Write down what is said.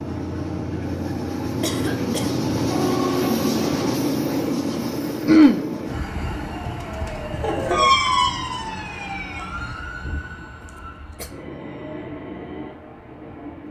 (no speech)